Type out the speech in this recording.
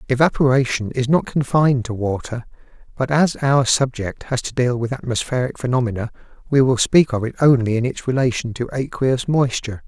Evaporation is not confined to water, but as our subject has to deal with atmospheric phenomena, we will speak of it only in its relation to aqueous moisture.